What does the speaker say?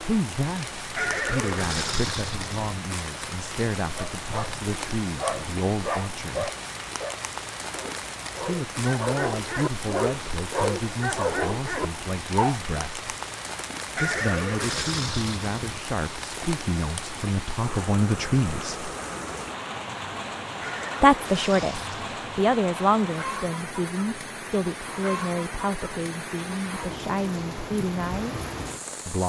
Who's that? Peter Rabbit pricked up his long ears and stared up at the tops of the trees of the old orchard. He looked no more like beautiful Redcoat than did Mrs. Grosbeak like Rosebreast. Just then they were hearing three rather sharp, squeaky notes from the top of one of the trees. That's the shortest. The other is longer, explained Susan, still the extraordinary palpitating Susan with the shining, pleading eyes.